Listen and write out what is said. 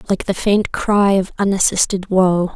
like the faint cry of unassisted woe.